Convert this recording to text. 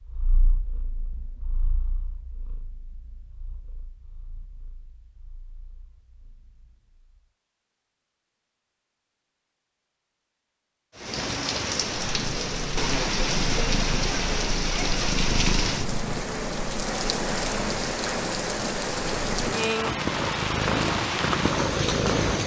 (no speech)